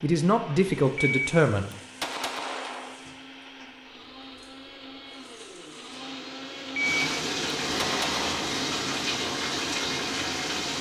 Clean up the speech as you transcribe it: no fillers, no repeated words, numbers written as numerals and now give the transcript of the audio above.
It is not difficult to determine.